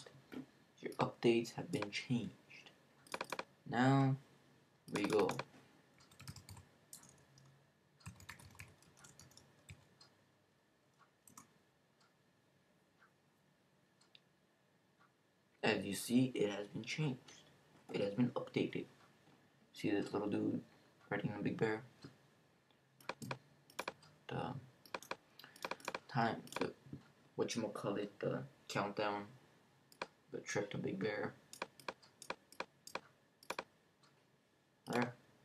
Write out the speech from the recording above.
Your updates have been changed. Now we go. As you see, it has been changed. It has been updated. See this little dude riding a big bear? The time, the the countdown, the trip to Big Bear. There.